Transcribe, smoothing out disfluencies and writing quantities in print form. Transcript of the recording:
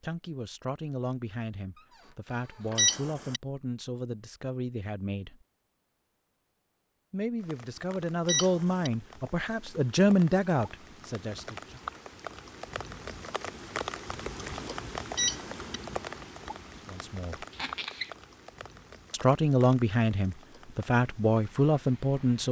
Chunky was trotting along behind him, the fat boy full of importance over the discovery they had made. "Maybe we've discovered another gold mine, or perhaps a German dugout," suggested Chunky. Once more, trotting along behind him, the fat boy full of importance